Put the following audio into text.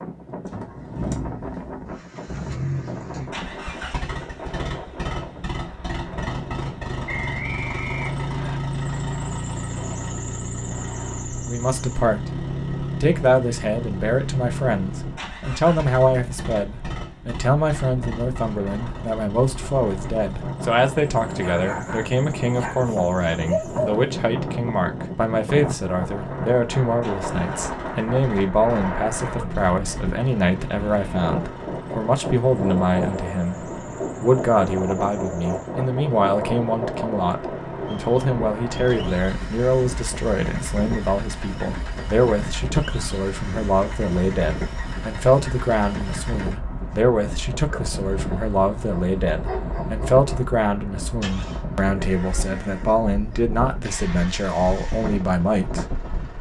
We must depart. Take thou this head and bear it to my friends, and tell them how I have sped. And tell my friends in Northumberland that my most foe is dead. So as they talked together, there came a king of Cornwall riding, the which hight King Mark. By my faith, said Arthur, there are two marvellous knights, and namely Balin passeth of prowess of any knight that ever I found, for much beholden am I unto him. Would God he would abide with me. In the meanwhile came one to King Lot, and told him while he tarried there, Nero was destroyed and slain with all his people. Therewith she took the sword from her love that lay dead, and fell to the ground in a swoon. Therewith she took the sword from her love that lay dead, and fell to the ground in a swoon. The Round Table said that Balin did not this adventure all only by might,